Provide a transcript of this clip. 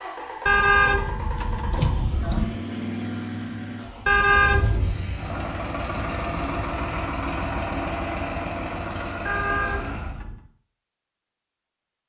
(no speech)